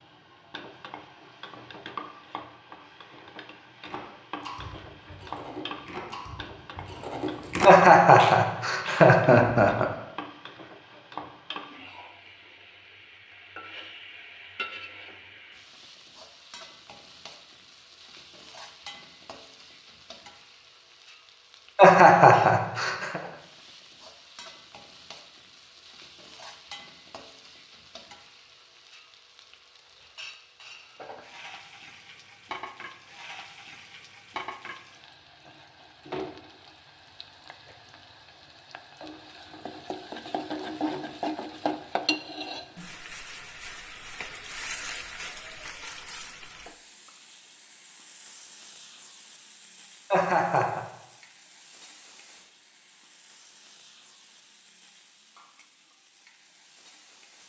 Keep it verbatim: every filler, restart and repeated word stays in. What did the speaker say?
(no speech)